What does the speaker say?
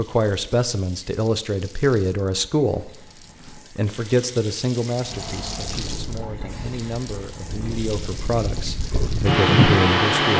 require specimens to illustrate a period or a school, and forgets that a single masterpiece can teach us more than any number of mediocre products of a given period or school.